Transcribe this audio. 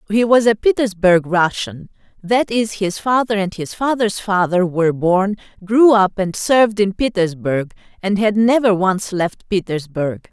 He was a Petersburg Russian. That is, his father and his father's father were born, grew up and served in Petersburg, and had never once left Petersburg.